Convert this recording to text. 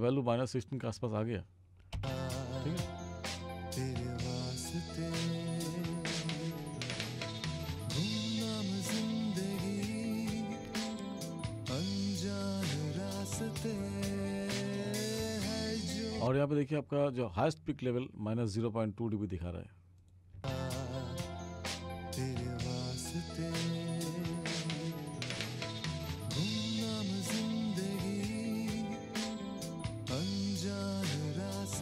Value -16 के आसपास आ गया, ठीक है। तेरे वास्ते गुमनाम जिंदगी अनजान रास्ते है जो। और यहाँ पे देखिए आपका जो हाईएस्ट पिक लेवल -0.2 dB दिखा रहा है। तेरे वास्ते गुमनाम जिंदगी अनजान रास्ते